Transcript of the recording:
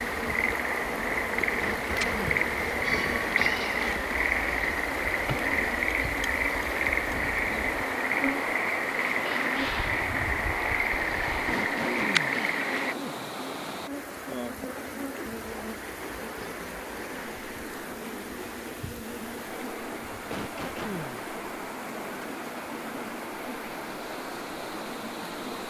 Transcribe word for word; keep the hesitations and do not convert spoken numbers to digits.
(no speech)